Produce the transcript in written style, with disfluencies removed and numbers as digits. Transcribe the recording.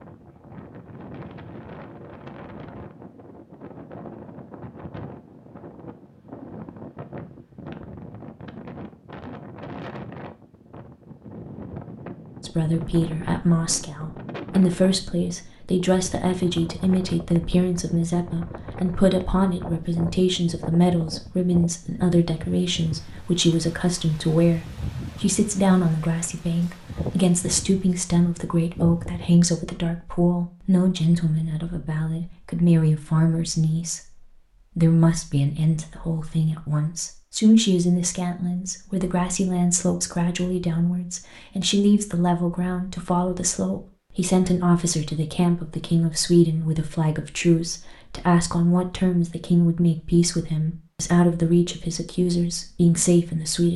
Brother Peter at Moscow. In the first place, they dressed the effigy to imitate the appearance of Mazeppa, and put upon it representations of the medals, ribbons, and other decorations which he was accustomed to wear. He sits down on the grassy bank, against the stooping stem of the great oak that hangs over the dark pool. No gentleman out of a ballad could marry a farmer's niece. There must be an end to the whole thing at once. Soon she is in the Scantlands, where the grassy land slopes gradually downwards, and she leaves the level ground to follow the slope. He sent an officer to the camp of the King of Sweden with a flag of truce, to ask on what terms the king would make peace with him. He was out of the reach of his accusers, being safe in the Swedish